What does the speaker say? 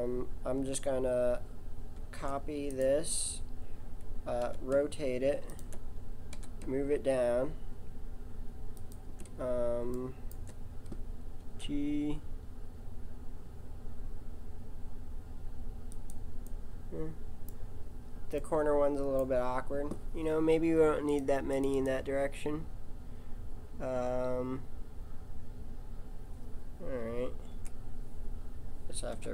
I'm just gonna copy this, rotate it, move it down, T, the corner one's a little bit awkward. You know, maybe we don't need that many in that direction. Alright. Just have to